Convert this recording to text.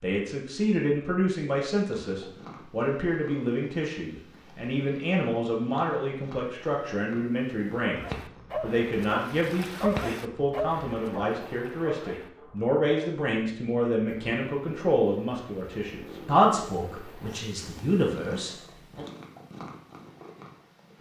They had succeeded in producing by synthesis what appeared to be living tissues, and even animals of moderately complex structure and rudimentary brains, but they could not give these creatures the full complement of life's characteristic, nor raise the brains to more than mechanical control of muscular tissues. God's book, which is the universe,